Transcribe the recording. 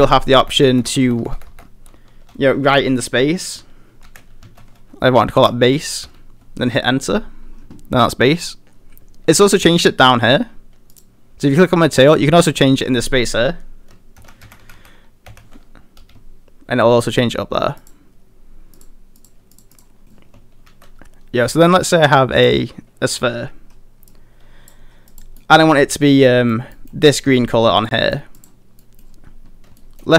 you'll have the option to, write in the space. I want to call that base, then hit enter, then that's base. It's also changed it down here. So if you click on material, you can also change it in the space here. And it'll also change it up there. Yeah, so then let's say I have a sphere. And I want it to be this green color on here.